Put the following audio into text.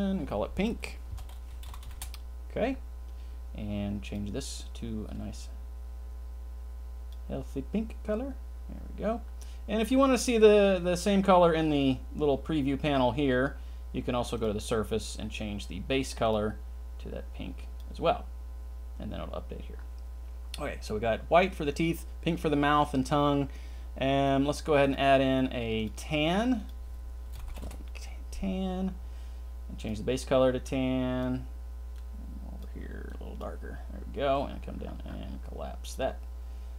and call it pink. Okay, and change this to a nice healthy pink color. There we go. And if you want to see the same color in the little preview panel here, you can also go to the surface and change the base color to that pink as well. And then it'll update here. Okay, so we got white for the teeth, pink for the mouth and tongue. Let's go ahead and add in a tan. Tan. And change the base color to tan. Over here, a little darker. There we go. And come down and collapse that.